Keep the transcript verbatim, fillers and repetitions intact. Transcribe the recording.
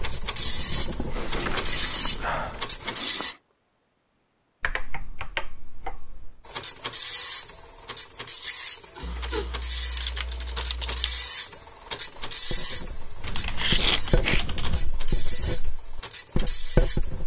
(no speech)